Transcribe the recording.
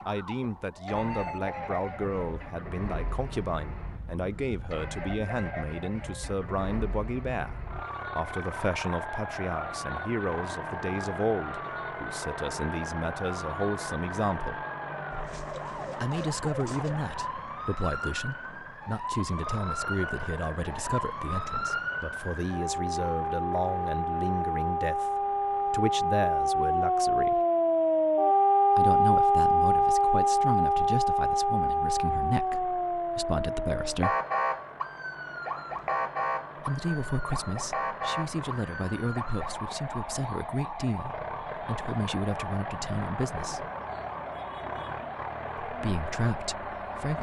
I deemed that yonder black-browed girl had been thy concubine, and I gave her to be a handmaiden to Sir Brian de Bois Guilbert, after the fashion of patriarchs and heroes of the days of old, who set us in these matters a wholesome example. I may discover even that, replied Lucian, not choosing to tell Miss Greaves that he had already discovered the entrance. But for thee is reserved a long and lingering death, to which theirs were luxury. I don't know if that motive is quite strong enough to justify this woman in risking her neck, responded the barrister. On the day before Christmas, she received a letter by the early post which seemed to upset her a great deal, and told me she would have to run up to town on business. Being trapped, frankly,